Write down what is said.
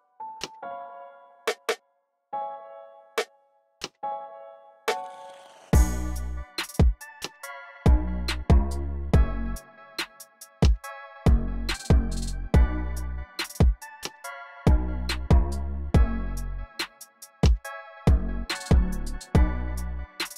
(no speech)